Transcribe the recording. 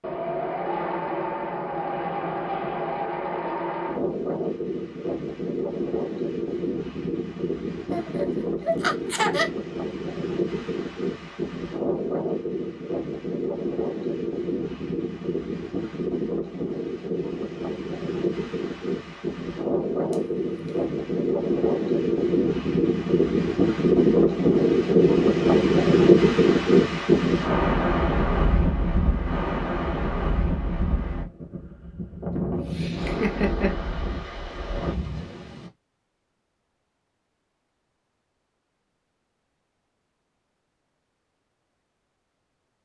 (no speech)